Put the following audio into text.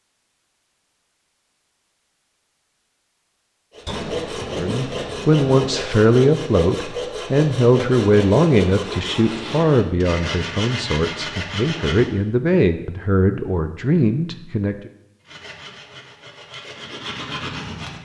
When once fairly afloat, and held her way long enough to shoot far beyond her consorts and anchor in the bay, heard or dreamed connected